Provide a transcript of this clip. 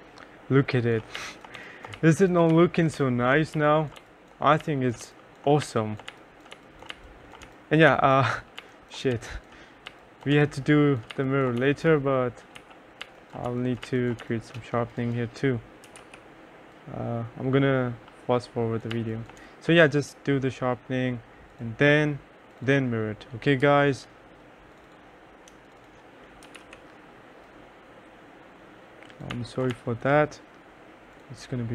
Look at it. Is it not looking so nice now? I think it's awesome. And yeah, shit. We had to do the mirror later, but I'll need to create some sharpening here too. I'm gonna fast forward the video. So yeah, just do the sharpening and then mirror it. Okay guys? I'm sorry for that. It's gonna be